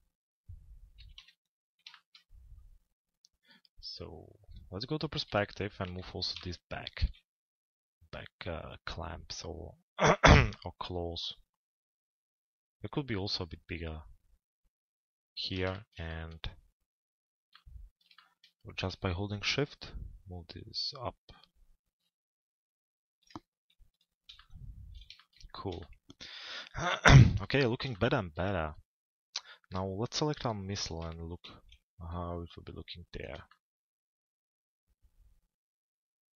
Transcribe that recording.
So let's go to perspective and move also this back clamps or or claws. It could be also a bit bigger here, and just by holding shift move this up. Cool. Okay, looking better and better. Now let's select our missile and look how it will be looking there.